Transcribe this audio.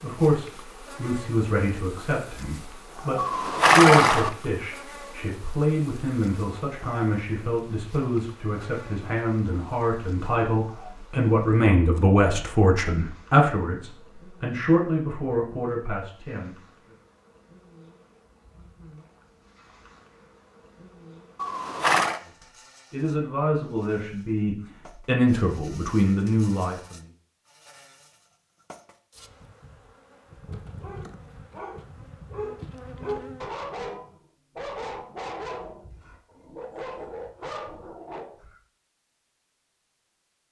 Of course, Lucy was ready to accept him, but poor little fish, she played with him until such time as she felt disposed to accept his hand and heart and title, and what remained of the West fortune. Afterwards, and shortly before 10:15, it is advisable there should be an interval between the new life and